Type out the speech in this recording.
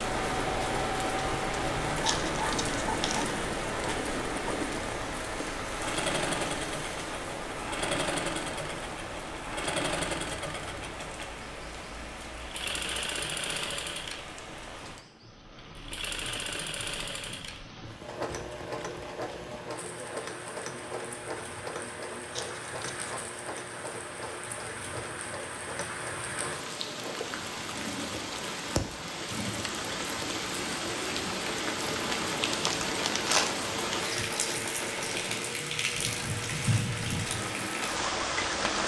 (no speech)